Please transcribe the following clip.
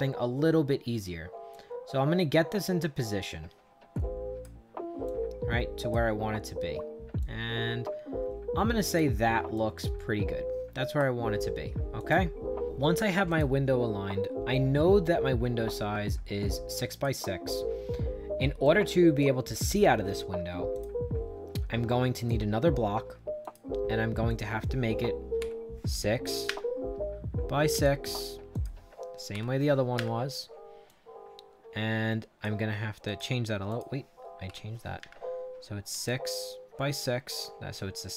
something a little bit easier. So I'm going to get this into position, right, to where I want it to be. And I'm going to say that looks pretty good. That's where I want it to be, okay? Once I have my window aligned, I know that my window size is 6 by 6. In order to be able to see out of this window, I'm going to need another block, and I'm going to have to make it 6 by 6, same way the other one was. And I'm going to have to change that a little. Wait, I changed that. So it's 6 by 6. So it's the